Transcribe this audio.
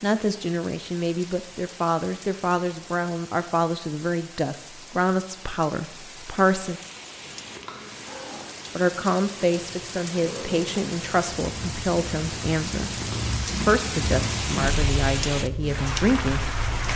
Not this generation maybe, but their fathers. Their fathers ground our fathers to the very dust. Ground us to powder. Parson. But her calm face fixed on his, patient and trustful, compelled him to answer. First suggested to Margaret the idea that he had been drinking,